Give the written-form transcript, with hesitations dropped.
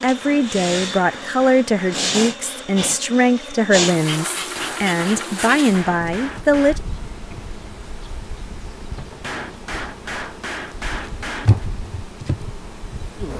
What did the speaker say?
Every day brought color to her cheeks and strength to her limbs, and by and by, the little